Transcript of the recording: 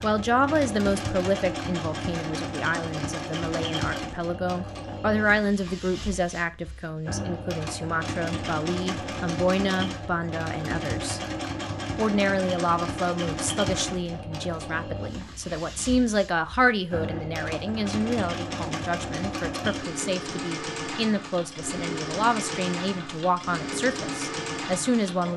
While Java is the most prolific in volcanoes of the islands of the Malayan archipelago, other islands of the group possess active cones, including Sumatra, Bali, Amboina, Banda, and others. Ordinarily, a lava flow moves sluggishly and congeals rapidly, so that what seems like a hardihood in the narrating is in reality calm judgment, for it's perfectly safe to be in the close vicinity of a lava stream and even to walk on its surface, as soon as one